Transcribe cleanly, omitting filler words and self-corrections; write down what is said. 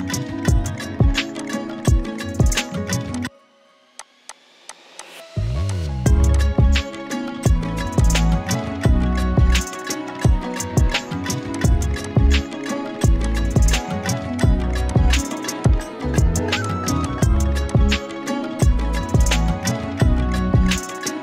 (no speech)